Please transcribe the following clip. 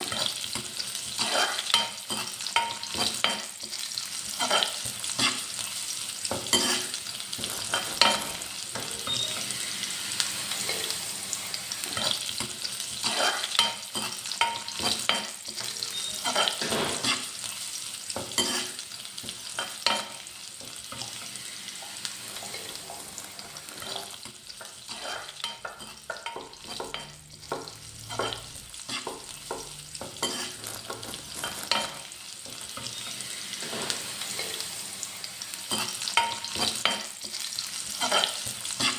(no speech)